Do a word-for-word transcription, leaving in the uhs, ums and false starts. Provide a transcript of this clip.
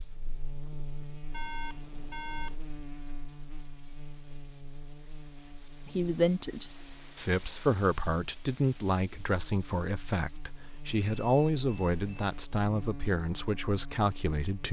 He resented. Phipps, for her part, didn't like dressing for effect. She had always avoided that style of appearance which was calculated to